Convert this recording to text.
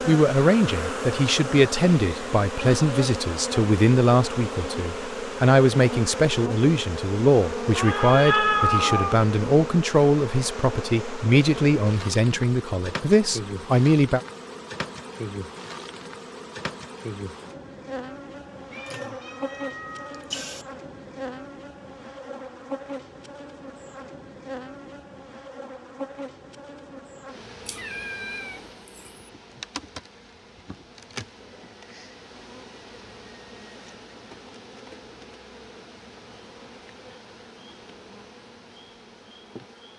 We were arranging that he should be attended by pleasant visitors till within the last week or two, and I was making special allusion to the law, which required that he should abandon all control of his property immediately on his entering the college. For this, I merely